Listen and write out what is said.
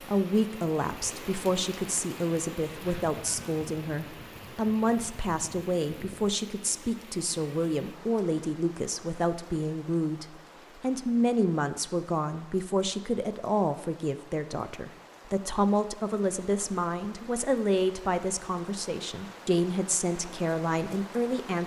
A week elapsed before she could see Elizabeth without scolding her. A month passed away before she could speak to Sir William or Lady Lucas without being rude, and many months were gone before she could at all forgive their daughter. The tumult of Elizabeth's mind was allayed by this conversation. Jane had sent Caroline an early answer